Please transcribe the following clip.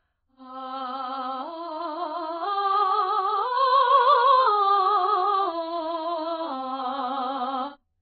(no speech)